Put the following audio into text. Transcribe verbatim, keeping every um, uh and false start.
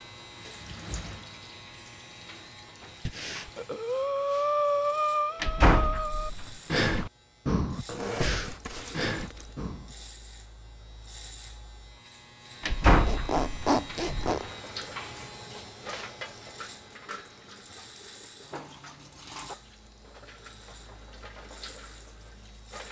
(no speech)